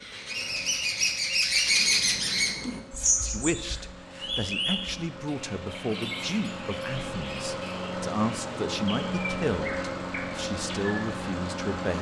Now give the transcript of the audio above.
Wished that he actually brought her before the Duke of Athens to ask that she might be killed if she still refused to obey.